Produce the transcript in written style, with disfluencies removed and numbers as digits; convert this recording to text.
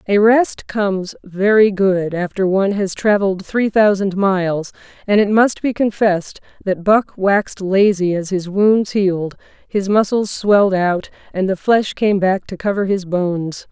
A rest comes very good after one has traveled 3,000 miles, and it must be confessed that Buck waxed lazy as his wounds healed, his muscles swelled out, and the flesh came back to cover his bones.